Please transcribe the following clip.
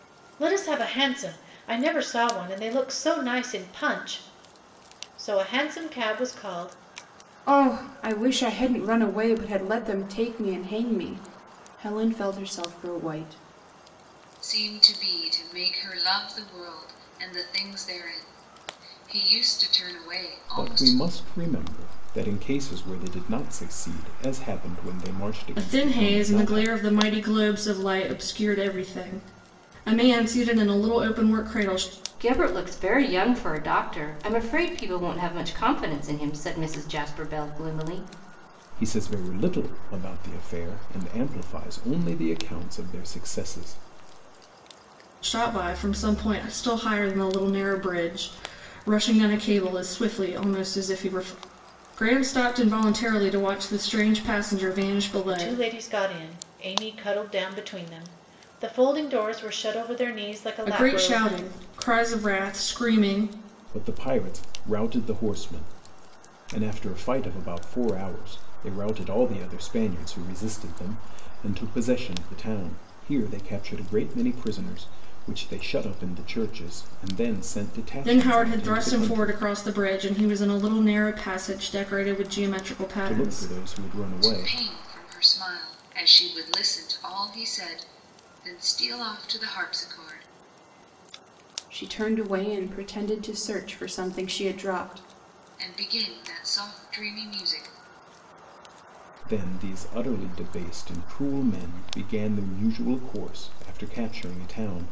Let us have a hansom. I never saw one, and they look so nice in Punch." So a hansom cab was called. "Oh, I wish I hadn't run away, but had let them take me and hang me." Helen felt herself grow white. Seemed to be to make her love the world and the things therein. He used to turn away almost. But we must remember that in cases where they did not succeed, as happened when they marched against a thin haze and the glare of the mighty globes of light obscured everything. A man seated in a little open-work cradle. "Gilbert looks very young for a doctor. I'm afraid people won't have much confidence in him," said Mrs. Jasper Bell gloomily. "He says very little about the affair and amplifies only the accounts of their successes." Shot by from some point still higher than the little narrow bridge, rushing down a cable as swiftly almost as if he were... Graham stopped involuntarily to watch the strange passenger vanish below. The two ladies got in. Amy cuddled down between them. The folding doors were shut over their knees like a lap robe. A great shouting, cries of wrath, screaming. But the pirates routed the horsemen, and after a fight of about 4 hours, they routed all the other Spaniards who resisted them, and took possession of the town. Here they captured a great many prisoners, which they shut up in the churches, and then sent detachments. Then Howard had thrust him forward across the bridge, and he was in a little narrow passage decorated with geometrical patterns. To look for those who had run away. Pain from her smile, as she would listen to all he said, then steal off to the harpsichord. She turned away and pretended to search for something she had dropped. And begin that soft, dreamy music. Then these utterly debased and cruel men began their usual course after capturing a town.